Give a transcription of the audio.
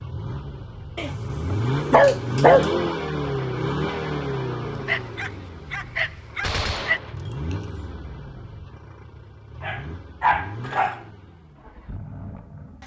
(no speech)